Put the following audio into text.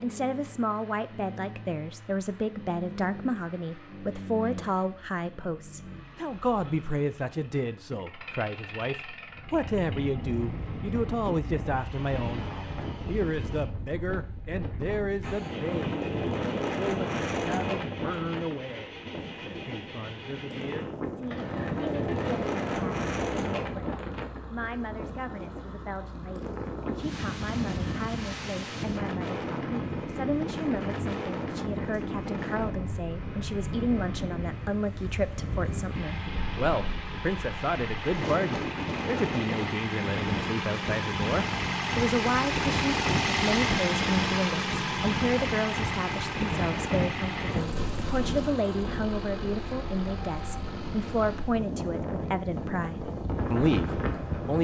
Instead of a small white bed like theirs, there was a big bed of dark mahogany with 4 tall, high posts. "Now God be praised that you did so," cried his wife. "Whatever you do it always just after my own heart. Here is the beggar, and there is the babe. They must have and burn away," he thundered at the end. You see, Billy was living in a cabin in the woods. My mother's governess was a Belgian lady, and she taught my mother how to make lace, and my mother taught me. Suddenly she remembered something that she had heard Captain Carleton say when she was eating luncheon on that unlucky trip to Fort Sumter. Well, the princess thought it a good bargain. There could be no danger in letting them sleep outside her door. There was a wide cushioned seat with many pillows beneath the windows, and here the girls established themselves very comfortably. A portrait of a lady hung over a beautiful inlaid desk, and Flora pointed to it with evident pride. "Leave. Only